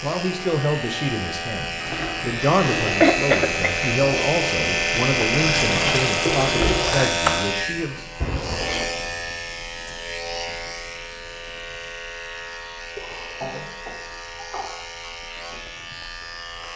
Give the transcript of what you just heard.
While he still held the sheet in his hand, it dawned upon him slowly that he held also one of the links in a chain of tropical tragedy which he